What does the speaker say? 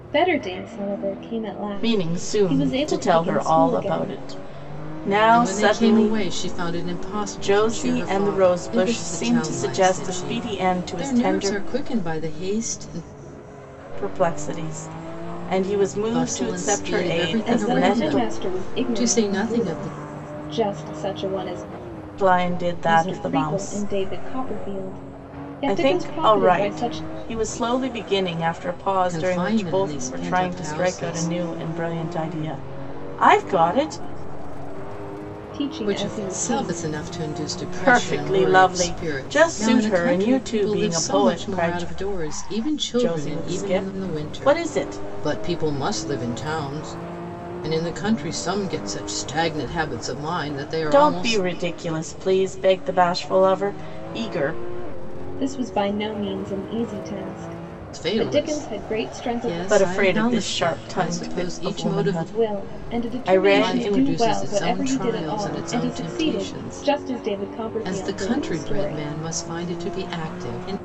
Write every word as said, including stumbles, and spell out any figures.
Better days, however, came at last. Meaning soon he was able to tell her all again. about it. Now, suddenly, away, she found it impossible Josie and the Rosebush seemed to suggest a speedy end to his tender nerves are quickened by the haste and perplexities, and he was moved to accept her aid as the headmaster was ignorant, to say nothing of the just such a one as Lion did that of the mouse. And David Copperfield. I think, all right, he was slowly beginning after a pause during which both were trying to strike out a new and brilliant idea. I've got it! Teaching which of itself is enough to induce depression. Perfectly lovely. Just suit her, and you too being a poet, cried out of doors, even children, and even in the winter. What is it? But people must live in towns. And in the country some get such stagnant habits of mind that they are Don't almost... be ridiculous, please, begged the bashful lover, eager. This was by no means an easy task. But Dickens had great strength of yes, but afraid of this sharp-tongued bit of womanhood. Will, and a determination to do well whatever he did at all, and, and he succeeded, just as David Copperfield As the country-bred man must find it to be active.